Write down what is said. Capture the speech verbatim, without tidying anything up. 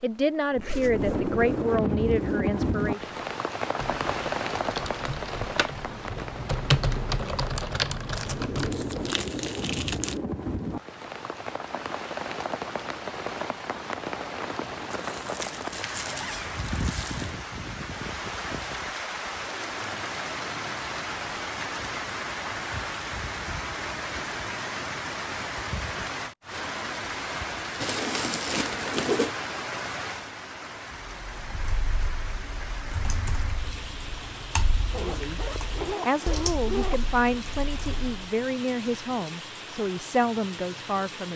It did not appear that the great world needed her inspiration. As a rule, he can find plenty to eat very near his home, so he seldom goes far from